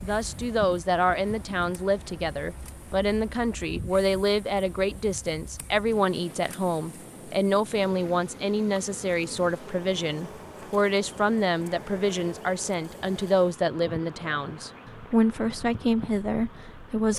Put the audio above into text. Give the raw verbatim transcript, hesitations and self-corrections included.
Thus do those that are in the towns live together. But in the country, where they live at a great distance, everyone eats at home, and no family wants any necessary sort of provision, for it is from them that provisions are sent unto those that live in the towns. When first I came hither, there was